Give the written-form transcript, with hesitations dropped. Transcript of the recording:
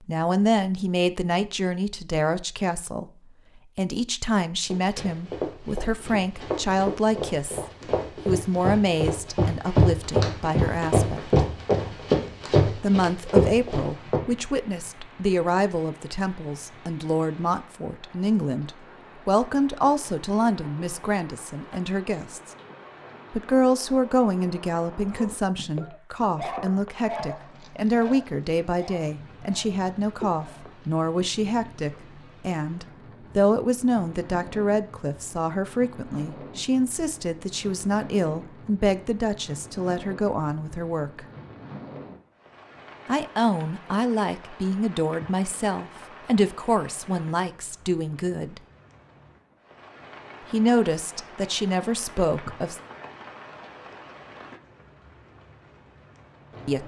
Now and then he made the night journey to Darreuch Castle, and each time she met him with her frank, childlike kiss, he was more amazed and uplifted by her aspect. The month of April, which witnessed the arrival of the Temples and Lord Montfort in England, welcomed also to London Miss Grandison and her guests. But girls who are going into galloping consumption cough and look hectic, and are weaker day by day, and she had no cough, nor was she hectic, and, though it was known that Dr. Redcliffe saw her frequently, she insisted that she was not ill and begged the Duchess to let her go on with her work. I own I like being adored myself, and of course one likes doing good. He noticed that she never spoke of